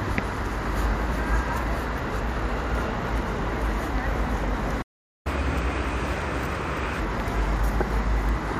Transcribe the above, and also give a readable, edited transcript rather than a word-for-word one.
(no speech)